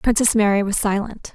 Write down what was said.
Princess Mary was silent.